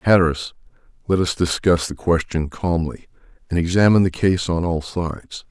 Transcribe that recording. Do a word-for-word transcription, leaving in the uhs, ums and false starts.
Hatteras, let us discuss the question calmly and examine the case on all sides.